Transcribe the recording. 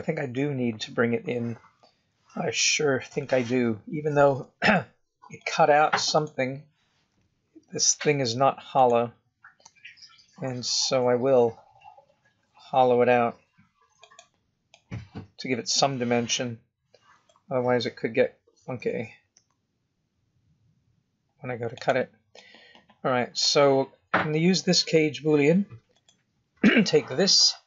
I think I do need to bring it in. I sure think I do. Even though it cut out something, this thing is not hollow. And so I will hollow it out to give it some dimension. Otherwise it could get funky when I go to cut it. Alright, so I'm going to use this cage boolean, take this